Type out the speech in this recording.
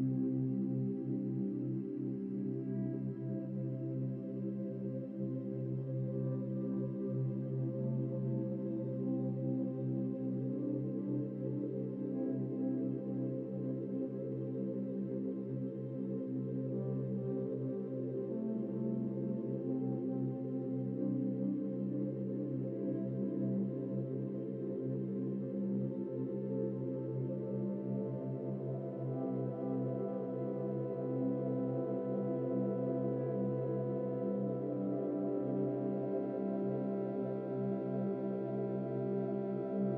(no speech)